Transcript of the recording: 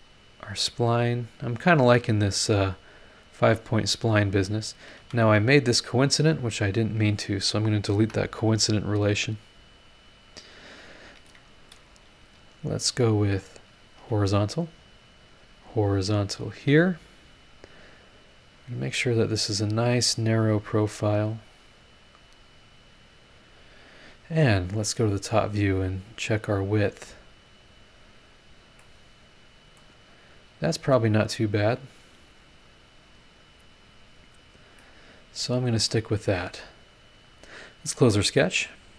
our spline. I'm kind of liking this 5-point spline business. Now I made this coincident, which I didn't mean to, so I'm going to delete that coincident relation. Let's go with horizontal. Horizontal here. Make sure that this is a nice narrow profile. And let's go to the top view and check our width. That's probably not too bad. So I'm going to stick with that. Let's close our sketch.